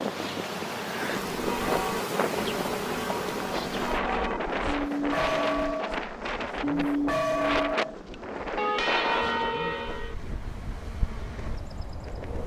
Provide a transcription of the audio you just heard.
(no speech)